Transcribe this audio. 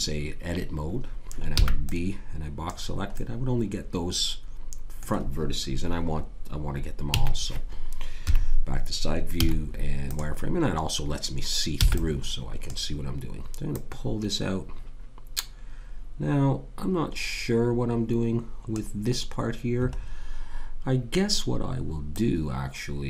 say edit mode, and I went B and I box selected, I would only get those front vertices, and I want to get them all. So back to side view and wireframe, and that also lets me see through so I can see what I'm doing. So I'm going to pull this out. Now I'm not sure what I'm doing with this part here. I guess what I will do actually